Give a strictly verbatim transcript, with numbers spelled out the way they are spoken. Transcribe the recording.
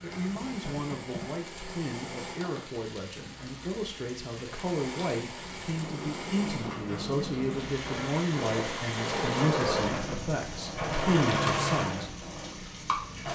It reminds one of the White Flynn of Iroquois legend and illustrates how the color white came to be intimately associated with the morning light and its beneficent effects. Image of Suns.